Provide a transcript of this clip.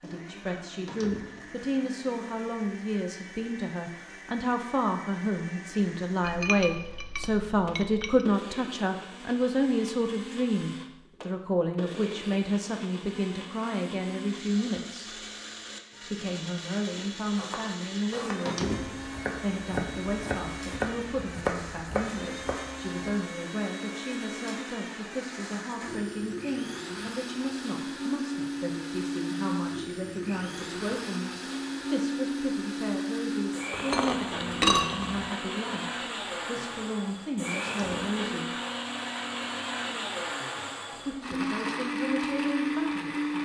and each breath she drew, Bettina saw how long the years had been to her, and how far her home had seemed to lie away, so far that it could not touch her, and was only a sort of dream, the recalling of which made her suddenly begin to cry again every few minutes. She came home early and found the family in the living room. They had dumped the wastebasket and were putting things back into it. She was only aware that she herself felt that this was a heartbreaking thing, and that she must not let it be seen how much she recognized its woefulness. This was pretty fair Rosie, who had never been alone in her happy life. This forlorn thing was her Rosie. Quickly those things were material in front of her.